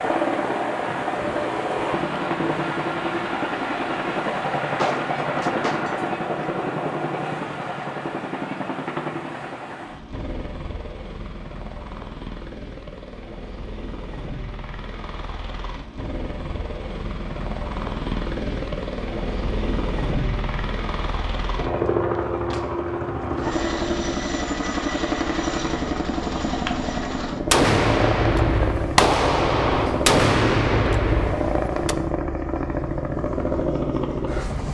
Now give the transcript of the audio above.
(no speech)